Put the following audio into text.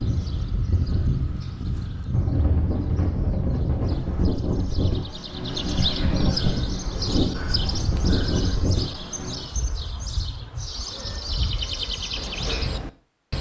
(no speech)